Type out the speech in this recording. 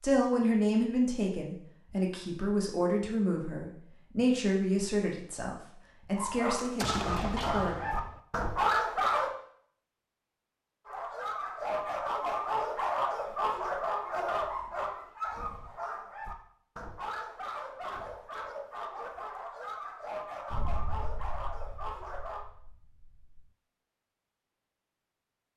Still, when her name had been taken, and a keeper was ordered to remove her, nature reasserted itself, and scarcely had she entered the corridor.